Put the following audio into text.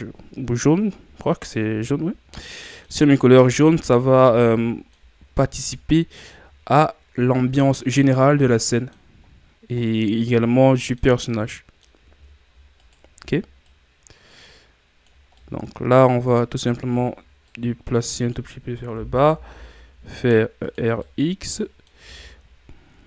ou jaune, je crois que c'est jaune, oui. Sur mes couleurs jaunes, ça va participer à l'ambiance générale de la scène et également du personnage. Ok. Donc là, on va tout simplement déplacer un tout petit peu vers le bas, faire RX.